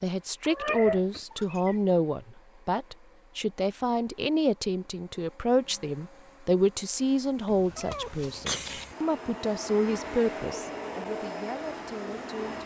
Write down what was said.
They had strict orders to harm no one, but, should they find any attempting to approach them, they were to seize and hold such persons. Maputa saw his purpose, and with a yell of terror turned